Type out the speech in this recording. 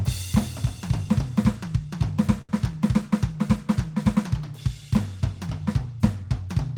(no speech)